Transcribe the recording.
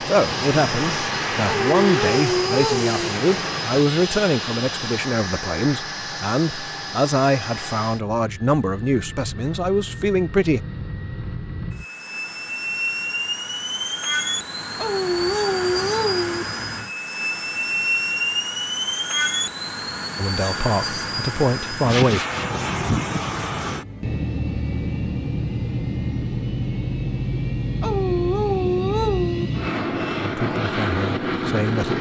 So, it happened that one day, late in the afternoon, I was returning from an expedition over the plains, and, as I had found a large number of new specimens, I was feeling pretty... Arundel Park, at a point far away. People can hear saying that